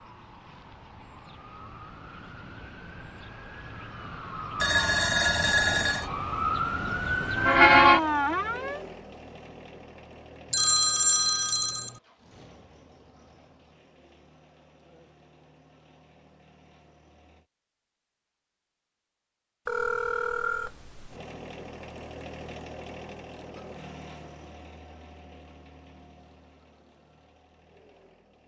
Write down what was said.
(no speech)